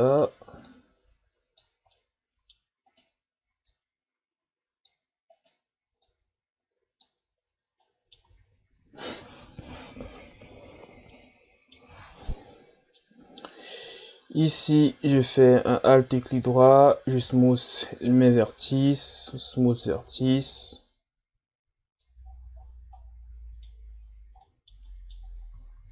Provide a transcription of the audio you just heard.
Oh. Ici, je fais un Alt et clic droit, je smooth mes vertices, smooth vertice.